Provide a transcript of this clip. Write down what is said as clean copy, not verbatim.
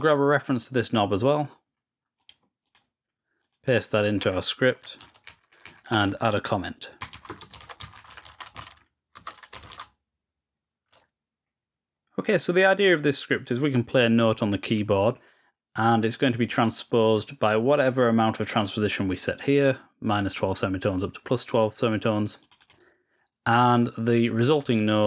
grab a reference to this knob as well, paste that into our script, and add a comment. Okay, so the idea of this script is we can play a note on the keyboard, and it's going to be transposed by whatever amount of transposition we set here, -12 semitones up to +12 semitones, and the resulting note